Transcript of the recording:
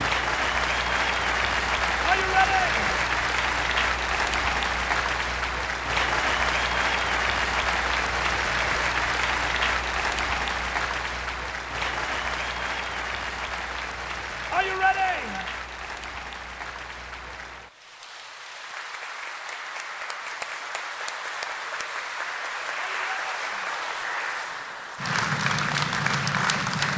Are you ready? Are you ready?